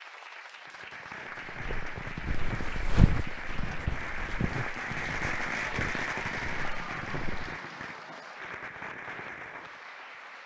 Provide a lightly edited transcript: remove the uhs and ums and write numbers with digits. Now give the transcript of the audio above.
(no speech)